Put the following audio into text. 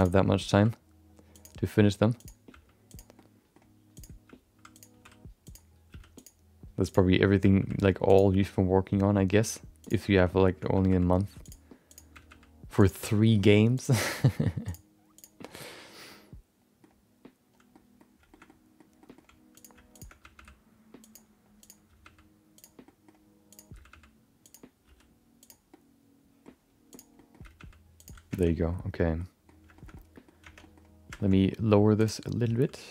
have that much time to finish them. That's probably everything, like all you've been working on, I guess, if you have like only a month for 3 games. There you go. Okay. Let me lower this a little bit